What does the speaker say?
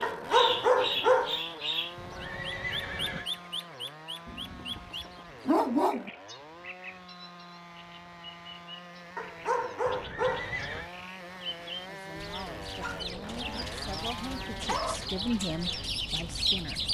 Several handkerchiefs given him by Skinner.